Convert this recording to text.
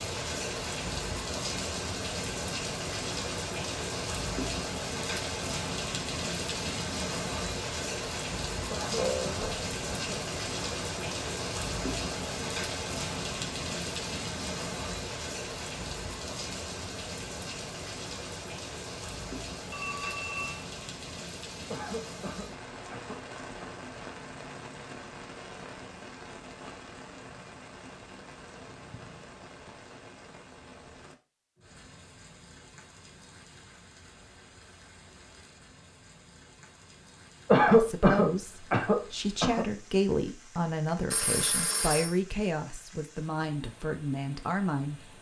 I suppose, she chattered gaily on another occasion. Fiery chaos was the mind of Ferdinand Armine.